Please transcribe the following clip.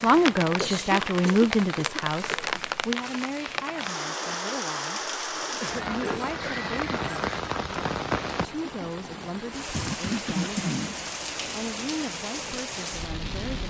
Long ago, just after we moved into this house, we had a Mary Tyler Mound for a little while, and his wife had a baby together. 2 rows of Lombardy capers down the wing, and a ring of white birches around the very